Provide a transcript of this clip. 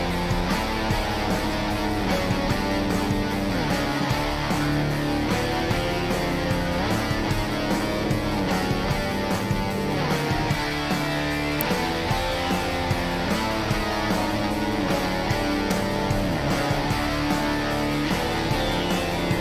(no speech)